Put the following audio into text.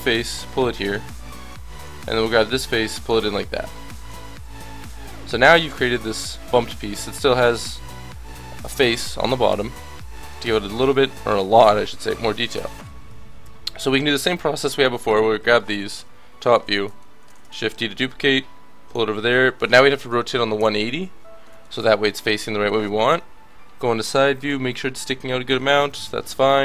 face, pull it here, and then we'll grab this face, pull it in like that. So now you've created this bumped piece. It still has a face on the bottom to give it a little bit, or a lot I should say, more detail. So we can do the same process we had before where we grab these, top view, Shift D to duplicate, pull it over there, but now we'd have to rotate on the 180 so that way it's facing the right way we want. Go into side view, make sure it's sticking out a good amount, that's fine.